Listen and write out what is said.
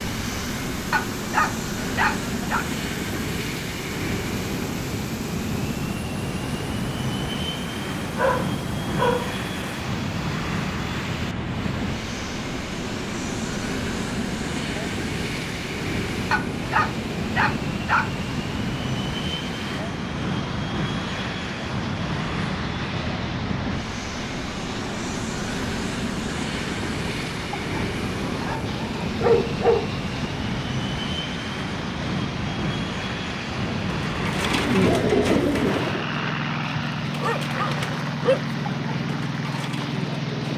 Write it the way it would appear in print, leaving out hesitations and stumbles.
(no speech)